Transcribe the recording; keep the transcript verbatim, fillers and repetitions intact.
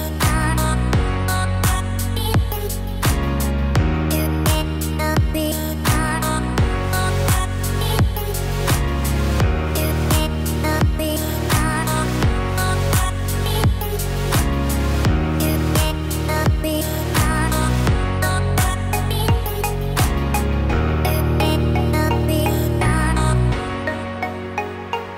(no speech)